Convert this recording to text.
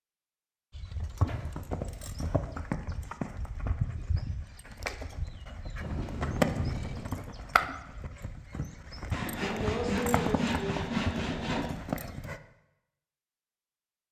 (no speech)